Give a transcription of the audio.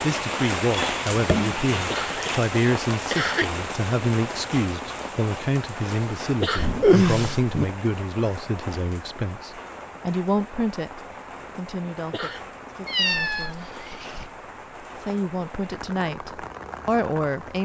This decree was, however, repealed, Tiberius insisting to have him excused on account of his imbecility and promising to make good his loss at his own expense. "And you won't print it," continued Elphick, still clinging to him. "Say you won't print it tonight, or aim